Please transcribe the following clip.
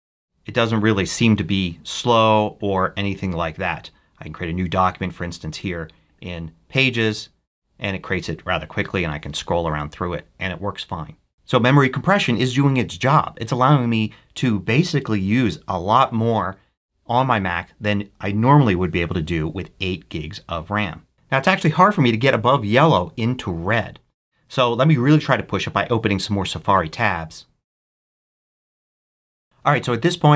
It doesn't really seem to be slow or anything like that. I can create a new document, for instance, here in Pages, and it creates it rather quickly and I can scroll around through it and it works fine. So memory compression is doing its job. It's allowing me to basically use a lot more on my Mac than I normally would be able to do with 8 gigs of RAM. Now it's actually hard for me to get above yellow into red. So let me really try to push it by opening some more Safari tabs. Alright, so at this point